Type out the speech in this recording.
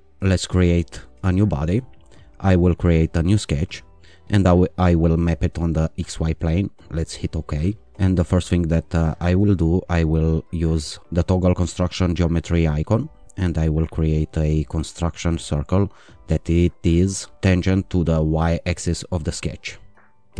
let's create a new body. I will create a new sketch and I will map it on the XY plane. Let's hit OK. And the first thing that I will do, I will use the toggle construction geometry icon and I will create a construction circle that it is tangent to the Y axis of the sketch.